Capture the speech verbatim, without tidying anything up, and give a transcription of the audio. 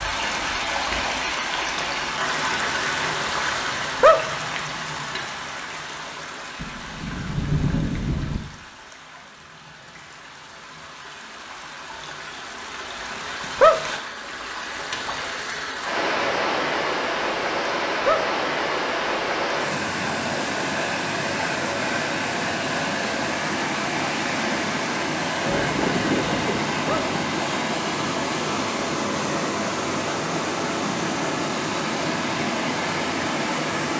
(no speech)